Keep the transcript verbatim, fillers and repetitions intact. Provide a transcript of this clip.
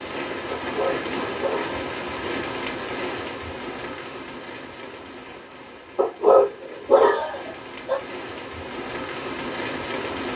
(no speech)